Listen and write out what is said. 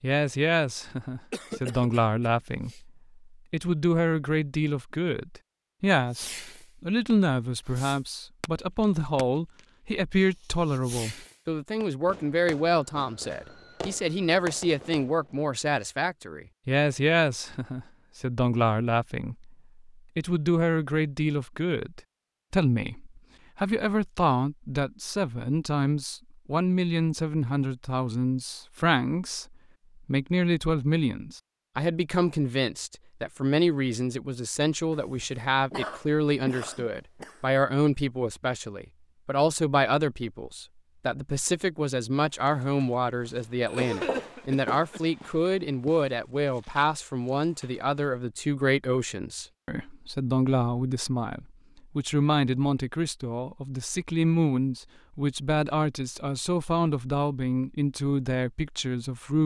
Yes, yes, said Danglars, laughing. It would do her a great deal of good. Yes, a little nervous perhaps, but upon the whole, he appeared tolerable. So the thing was working very well, Tom said. He said he never see a thing work more satisfactory. Yes, yes, said Danglars, laughing. It would do her a great deal of good. Tell me, have you ever thought that 7 times 1,700,000 francs make nearly 12 millions? I had become convinced that for many reasons it was essential that we should have it clearly understood, by our own people especially, but also by other peoples, that the Pacific was as much our home waters as the Atlantic, and that our fleet could and would at will pass from one to the other of the 2 great oceans, said Danglars with a smile, which reminded Monte Cristo of the sickly moons which bad artists are so fond of daubing into their pictures of